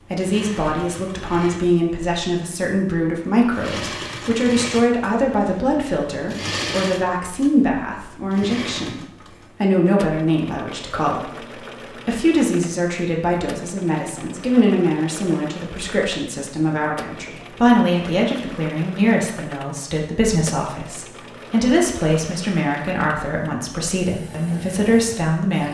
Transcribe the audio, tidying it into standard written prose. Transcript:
A diseased body is looked upon as being in possession of a certain brood of microbes, which are destroyed either by the blood filter or the vaccine bath or injection. I know no better name by which to call it. A few diseases are treated by doses of medicines given in a manner similar to the prescription system of our country. Finally, at the edge of the clearing, nearest the mills, stood the business office. And to this place Mr. Merrick and Arthur at once proceeded, and the visitors found the man